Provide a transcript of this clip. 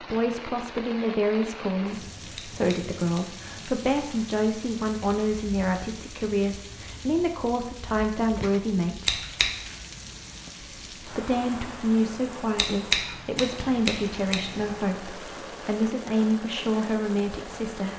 Boys prospered in their various callings, so did the girls, for Beth and Josie won honours in their artistic careers and in the course of time found worthy mates. The dame took the news so quietly, it was plain that he cherished no hope, and Mrs. Amy was sure her romantic sister